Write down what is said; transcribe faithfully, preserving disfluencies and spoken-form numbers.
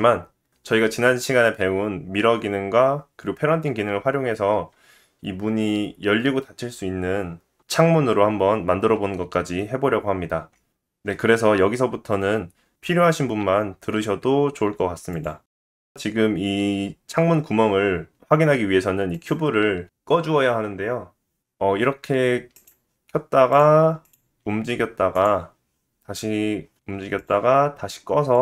저희가 지난 시간에 배운 미러 기능과 그리고 패런팅 기능을 활용해서 이 문이 열리고 닫힐 수 있는 창문으로 한번 만들어 보는 것까지 해보려고 합니다. 네, 그래서 여기서부터는 필요하신 분만 들으셔도 좋을 것 같습니다. 지금 이 창문 구멍을 확인하기 위해서는 이 큐브를 꺼주어야 하는데요. 어, 이렇게 켰다가 움직였다가 다시 움직였다가 다시 꺼서